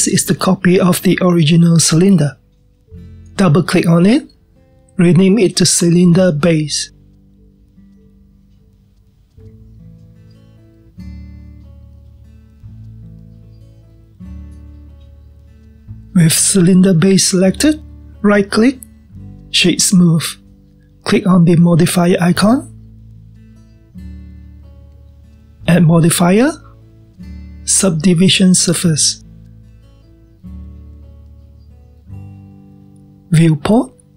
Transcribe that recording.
is the copy of the original cylinder. Double-click on it, rename it to cylinder base. With cylinder base selected, right-click, Shade Smooth. Click on the modifier icon, add modifier, subdivision surface, viewport,